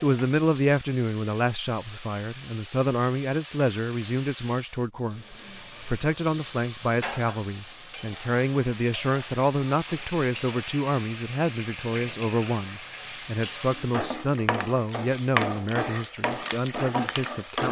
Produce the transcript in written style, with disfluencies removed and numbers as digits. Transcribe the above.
It was the middle of the afternoon when the last shot was fired, and the Southern Army at its leisure resumed its march toward Corinth, protected on the flanks by its cavalry, and carrying with it the assurance that although not victorious over 2 armies, it had been victorious over 1, and had struck the most stunning blow yet known in American history. The unpleasant hiss of